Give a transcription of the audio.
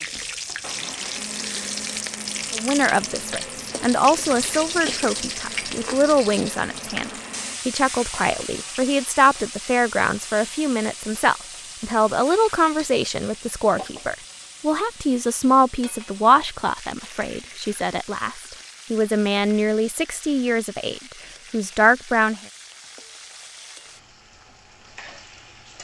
The winner of this race, and also a silver trophy cup with little wings on its handle. He chuckled quietly, for he had stopped at the fairgrounds for a few minutes himself, and held a little conversation with the scorekeeper. "We'll have to use a small piece of the washcloth, I'm afraid," she said at last. He was a man nearly 60 years of age, whose dark brown hair